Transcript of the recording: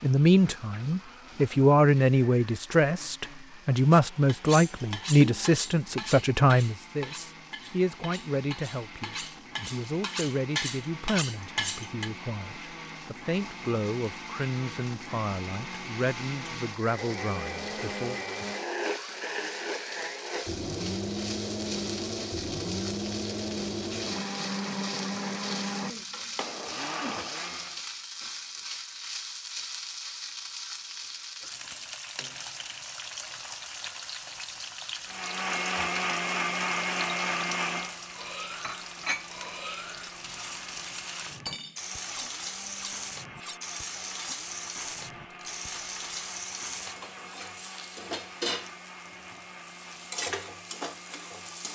In the meantime, if you are in any way distressed, and you must most likely need assistance at such a time as this, he is quite ready to help you, and he is also ready to give you permanent help if you require it." A faint glow of crimson firelight reddened the gravel drive before.